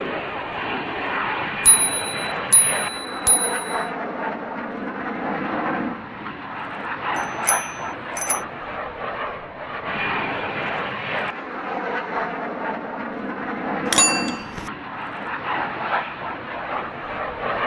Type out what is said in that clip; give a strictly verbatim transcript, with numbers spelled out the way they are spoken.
(no speech)